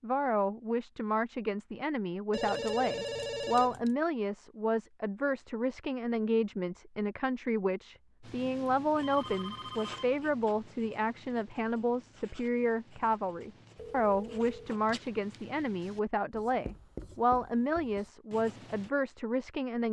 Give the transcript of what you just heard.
Varro wished to march against the enemy without delay, while Emilius was adverse to risking an engagement in a country which, being level and open, was favorable to the action of Hannibal's superior cavalry. Varro wished to march against the enemy without delay, while Emilius was adverse to risking an engagement